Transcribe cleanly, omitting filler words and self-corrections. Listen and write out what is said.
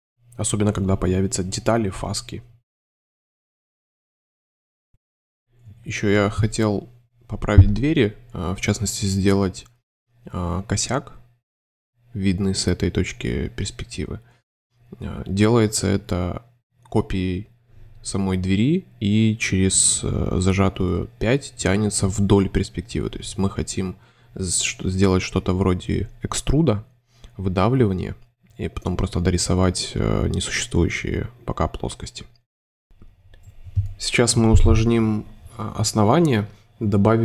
Особенно, когда появятся детали, фаски. Еще я хотел поправить двери, в частности сделать косяк, видный с этой точки перспективы. Делается это копией самой двери и через зажатую 5 тянется вдоль перспективы. То есть мы хотим сделать что-то вроде экструда, выдавливания, и потом просто дорисовать несуществующие пока плоскости. Сейчас мы усложним основание, добавим